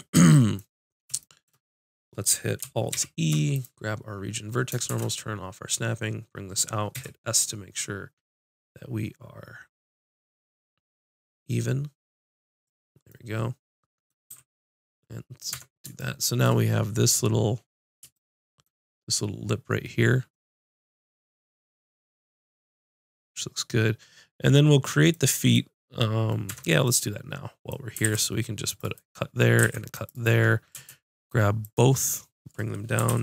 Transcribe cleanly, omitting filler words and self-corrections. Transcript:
Let's hit Alt-E, grab our region vertex normals, turn off our snapping, bring this out, hit S to make sure that we are even. There we go. And let's do that. So now we have this little lip right here, which looks good. And then we'll create the feet. Yeah, let's do that now while we're here. So we can just put a cut there and a cut there. Grab both, bring them down.